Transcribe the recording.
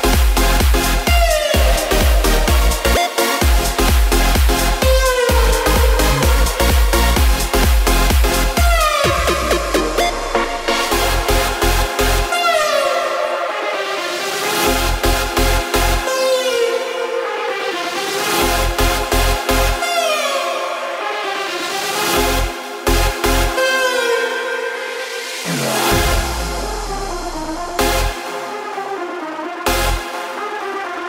(no speech)